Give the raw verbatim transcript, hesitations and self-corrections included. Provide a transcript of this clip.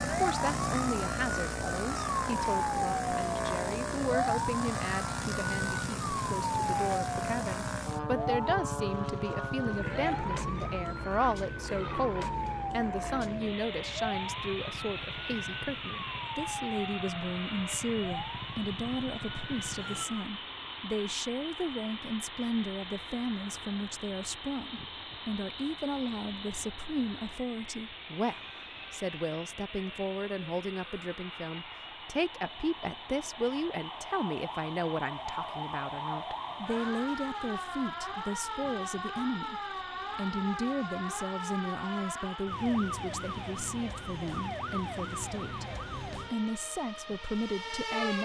Of course, that's only a hazard, fellows, he told Gluck and Jerry, who were helping him add to the handy heap close to the door of the cabin. But there does seem to be a feeling of dampness in the air, for all it's so cold, and the sun, you notice, shines through a sort of hazy curtain. This lady was born in Syria, and a daughter of a priest of the sun. They share the rank and splendor of the families from which they are sprung, and are even allowed the supreme authority. Well, said Will, stepping forward and holding up a dripping film, take a peep at this, will you, and tell me if I know what I'm talking about or not. They laid at their feet the spoils of the enemy, and endeared themselves in their eyes by the wounds which they had received for them and for the state. And the sex were permitted to add